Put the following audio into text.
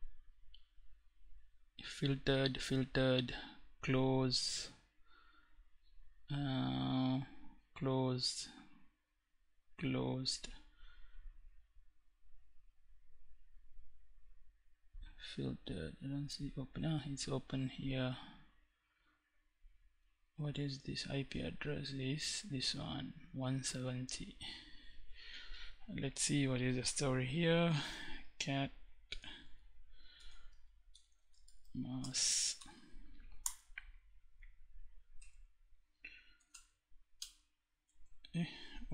filtered, close, closed, filtered. I don't see open. It's open here. What is this IP address? Is this one 170? Let's see what is the story here. Cat mouse